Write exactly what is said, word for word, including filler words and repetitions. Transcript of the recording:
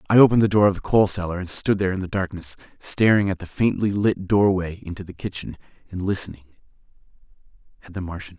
I opened the door of the coal cellar and stood there in the darkness, staring at the faintly lit doorway into the kitchen and listening. Had the Martian